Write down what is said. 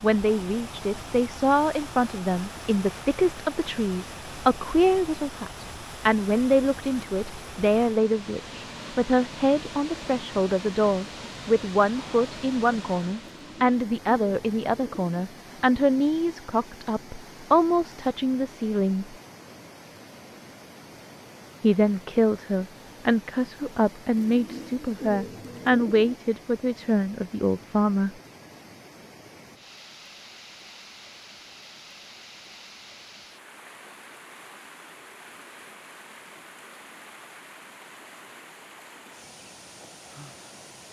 When they reached it, they saw in front of them, in the thickest of the trees, a queer little hut, and when they looked into it, there lay the witch, with her head on the threshold of the door, with one foot in one corner, and the other in the other corner, and her knees cocked up, almost touching the ceiling. He then killed her, and cut her up and made soup of her, and waited for the return of the old farmer.